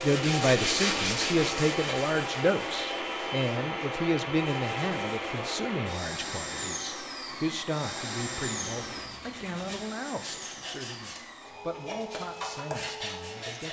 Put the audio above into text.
Judging by the symptoms, he has taken a large dose, and if he has been in the habit of consuming large quantities, his stock could be pretty bulky. I cannot allow such absurdity. But Walcott silenced him with a